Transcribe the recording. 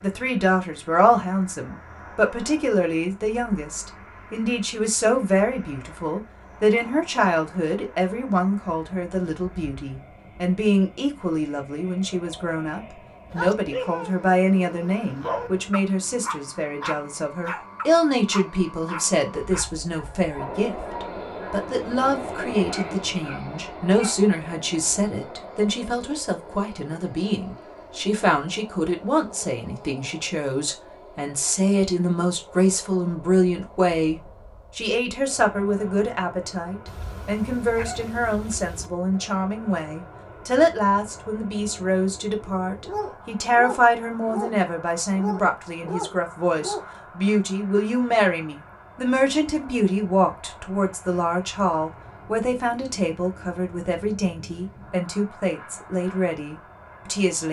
The 3 daughters were all handsome, but particularly the youngest. Indeed, she was so very beautiful that in her childhood every one called her the Little Beauty, and being equally lovely when she was grown up, nobody called her by any other name, which made her sisters very jealous of her. Ill-natured people have said that this was no fairy gift, but that love created the change. No sooner had she said it than she felt herself quite another being. She found she could at once say anything she chose, and say it in the most graceful and brilliant way. She ate her supper with a good appetite, and conversed in her own sensible and charming way, till at last, when the beast rose to depart, he terrified her more than ever by saying abruptly in his gruff voice, "Beauty, will you marry me?" The merchant and Beauty walked towards the large hall, where they found a table covered with every dainty, and 2 plates laid ready. "Beauty is